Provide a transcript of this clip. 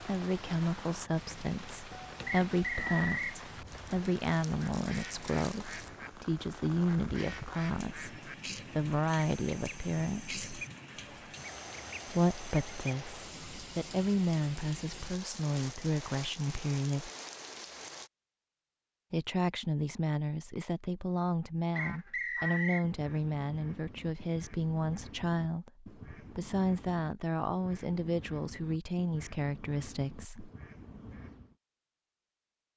every chemical substance, every plant, every animal in its growth teaches the unity of cause, the variety of appearance. What but this, that every man passes personally through a Grecian period? The attraction of these matters is that they belong to man, and are known to every man in virtue of his being once a child. Besides that, there are always individuals who retain these characteristics.